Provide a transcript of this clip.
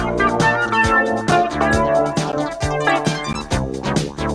(no speech)